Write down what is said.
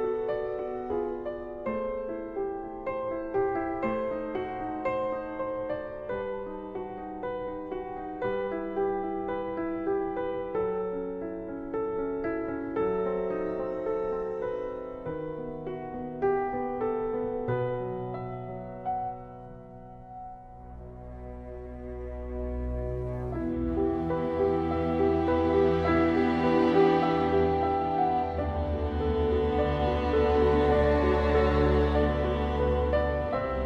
(no speech)